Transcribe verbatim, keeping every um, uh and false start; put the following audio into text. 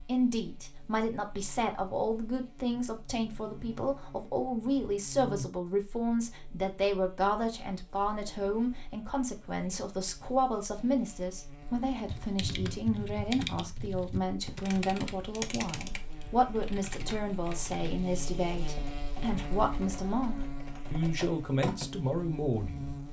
Indeed, might it not be said of all the good things obtained for the people, of all really serviceable reforms, that they were gathered and gone at home, in consequence of the squabbles of ministers? When they had finished eating, Noureddin asked the old man to bring them a bottle of wine. What would Mister Turnbull say in his debate? And what Mister Monk? "You shall commence to morrow morning.